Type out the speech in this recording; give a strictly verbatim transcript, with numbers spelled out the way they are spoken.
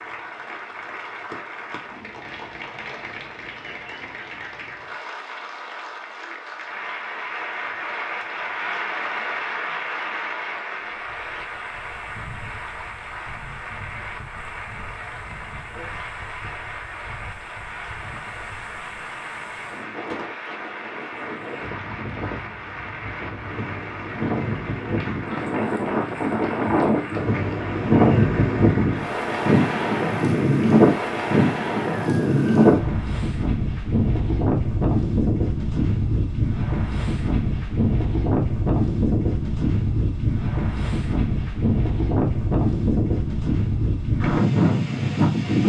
(no speech)